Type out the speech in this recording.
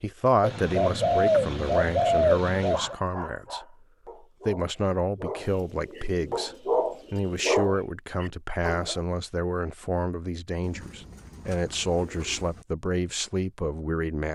He thought that he must break from the ranks and harangue his comrades. They must not all be killed like pigs, and he was sure it would come to pass unless they were informed of these dangers, and its soldiers slept the brave sleep of wearied men.